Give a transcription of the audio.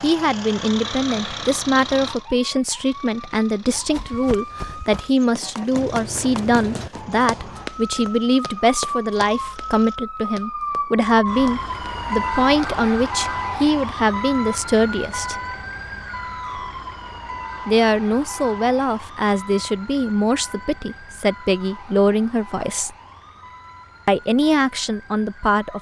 he had been independent, this matter of a patient's treatment and the distinct rule that he must do or see done that which he believed best for the life committed to him would have been the point on which he would have been the sturdiest. "They are no so well off as they should be, more's the pity," said Peggy, lowering her voice. By any action on the part of